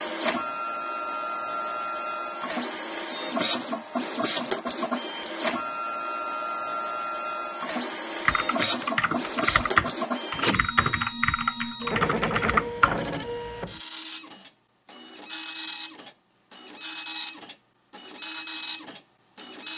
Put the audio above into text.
(no speech)